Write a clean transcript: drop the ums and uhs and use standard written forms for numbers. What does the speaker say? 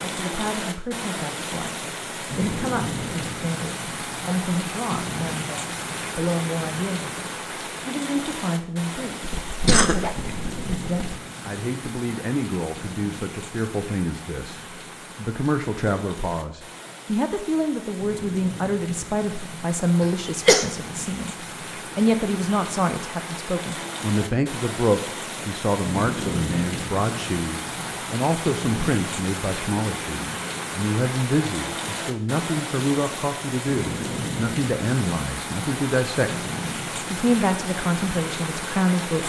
to the private and personal tax form. It had come up and everything was wrong, and the lower more ideas. You didn't reach a point for this group. I'd hate to believe any girl could do such a fearful thing as this. The commercial traveler paused. He had the feeling that the words were being uttered in spite of him by some malicious witness of the scene, and yet that he was not sorry to have them spoken. On the bank of the brook, he saw the marks of a man's broad shoes, and also some prints made by smaller shoes. And he had been busy. There's still nothing for Rudolph Kaufmann to do, nothing to analyze, nothing to dissect. He came back to the contemplation of its crowning quotes